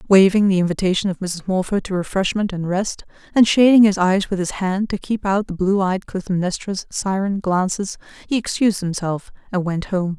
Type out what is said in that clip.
waving the invitation of Mrs. Morford to refreshment and rest, and shading his eyes with his hand to keep out the blue-eyed Clytemnestra's siren glances, he excused himself and went home.